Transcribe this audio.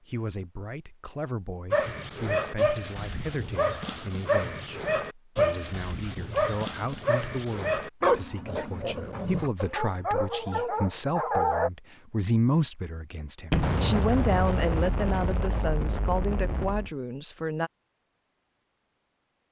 He was a bright, clever boy who had spent his life hitherto in a village, but was now eager to go out into the world to seek his fortune. The people of the tribe to which he himself belonged were the most bitter against him. She went down and let them out of the sun, scalding the quadroons for not